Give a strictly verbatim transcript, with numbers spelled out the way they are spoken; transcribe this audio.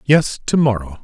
Yes, tomorrow.